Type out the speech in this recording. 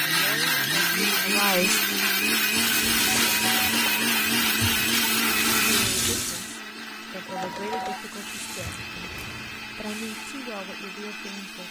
Nice. That was a very difficult step, but I knew too well what your real feelings were